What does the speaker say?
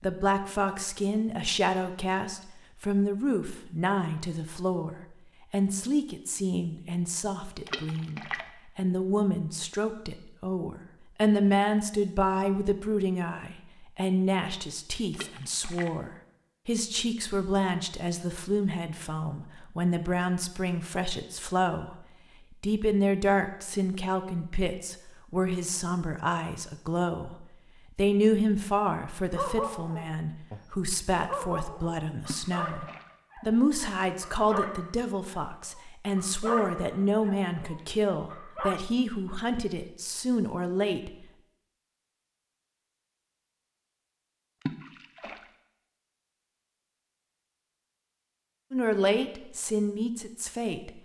the black fox skin a shadow cast from the roof nigh to the floor, and sleek it seemed, and soft it gleamed, and the woman stroked it o'er. And the man stood by with a brooding eye, and gnashed his teeth and swore. His cheeks were blanched as the flume-head foam when the brown spring freshets flow. Deep in their dark sincalcon pits were his sombre eyes aglow. They knew him far for the fitful man who spat forth blood on the snow. The Moosehides called it the devil fox, and swore that no man could kill, that he who hunted it soon or late sin meets its fate.